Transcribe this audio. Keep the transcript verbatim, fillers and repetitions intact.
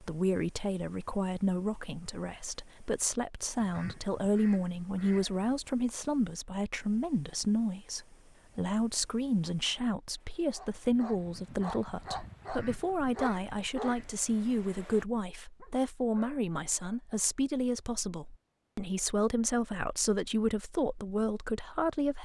The weary tailor required no rocking to rest, but slept sound till early morning, when he was roused from his slumbers by a tremendous noise. Loud screams and shouts pierced the thin walls of the little hut. "But before I die, I should like to see you with a good wife. Therefore marry, my son, as speedily as possible." And he swelled himself out so that you would have thought the world could hardly have